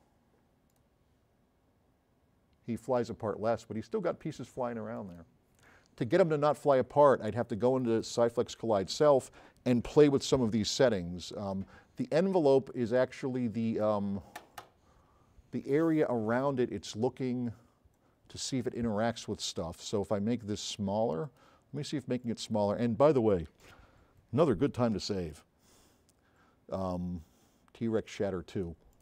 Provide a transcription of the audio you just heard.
He flies apart less, but he's still got pieces flying around there. To get him to not fly apart, I'd have to go into Scyflex Collide self and play with some of these settings. The envelope is actually the area around it. It's looking to see if it interacts with stuff. So if I make this smaller, let me see if making it smaller, and by the way, another good time to save. T-Rex Shatter 2.